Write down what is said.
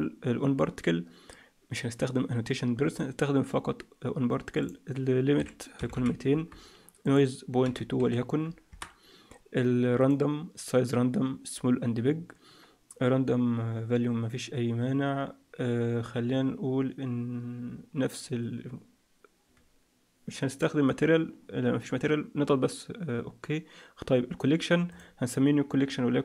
الاون بارتكل مش هنستخدم انوتيشن بيرسون، هنستخدم فقط اون بارتكل. الليميت هيكون 200، نويز 0.2 وليكن. الراندوم السايز راندوم سمول اند بيج، راندوم فاليو مفيش اي مانع. خلينا نقول ان نفس مش هنستخدم ماتيريال، لا مفيش ماتيريال، نضغط بس اوكي. طيب الكوليكشن هنسميه نيو كوليكشن وليكن